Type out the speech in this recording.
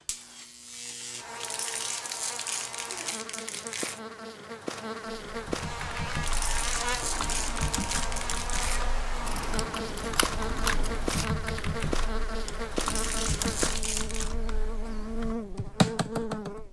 (no speech)